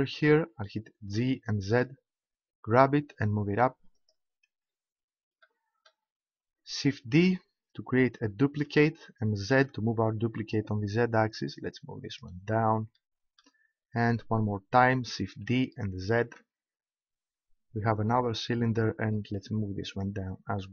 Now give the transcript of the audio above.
here, I'll hit G and Z, grab it and move it up. Shift D to create a duplicate and Z to move our duplicate on the Z axis. Let's move this one down. And one more time, Shift D and Z. We have another cylinder and let's move this one down as well.